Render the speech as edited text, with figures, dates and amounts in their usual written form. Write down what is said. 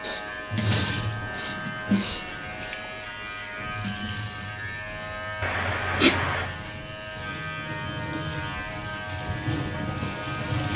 (no speech)